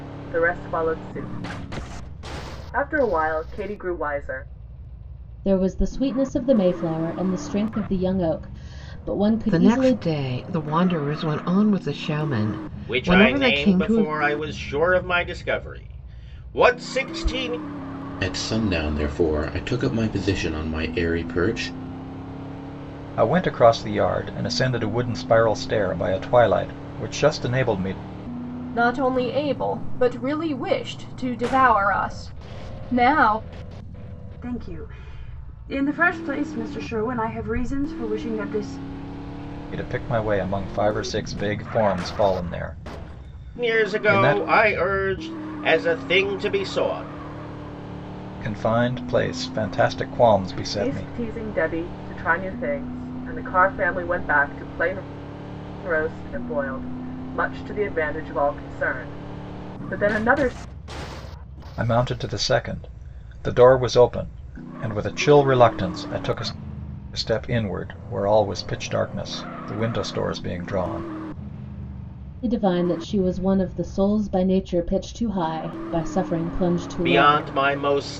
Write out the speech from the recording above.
The rest followed suit. After a while, Katie grew wiser. There was the sweetness of the Mayflower and the strength of the young oak, but one could easily... The next day, the wanderers went on with the showman. Which I named before I was sure of my discovery. What 16... At sundown, therefore, I took up my position on my airy perch. I went across the yard and ascended a wooden spiral stair by a twilight, which just enabled me... Not only able, but really wished to devour us. Now... Thank you. In the first place, Mr. Sherwin, I have reasons for wishing that this... To pick my way among 5 or 6 vague forms fallen there. Years ago, I urged as a thing to be sought. Confined place, fantastic qualms beset me. Teasing Debbie to try new things, and the Carr family went back to plain roast and boiled, much to the advantage of all concerned. But then another... I mounted to the second. The door was open, and with a chill reluctance I took a step inward, where all was pitch darkness, the window stores being drawn. He divined that she was one of the souls by nature pitched too high, by suffering plunged too low. Beyond my most